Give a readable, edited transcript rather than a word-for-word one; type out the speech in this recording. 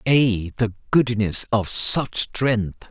The goodness of such strength!